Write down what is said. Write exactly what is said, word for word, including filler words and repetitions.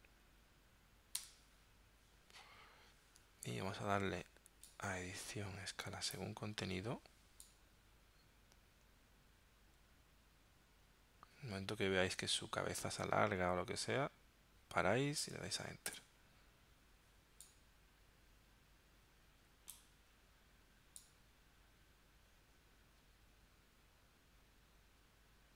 Y vamos a darle a edición, escala según contenido. En el momento que veáis que su cabeza se alarga o lo que sea, paráis y le dais a Enter.